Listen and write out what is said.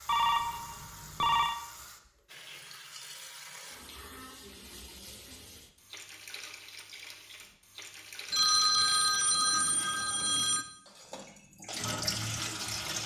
(no speech)